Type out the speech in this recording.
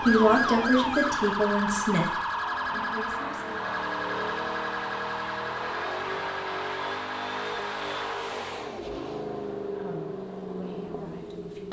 He walked over to the table and sniffed, and heard some sound. We arrived in a few